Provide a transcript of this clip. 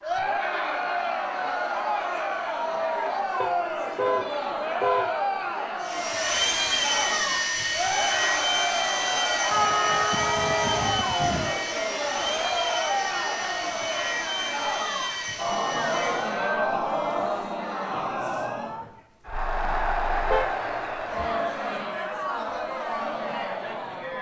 (no speech)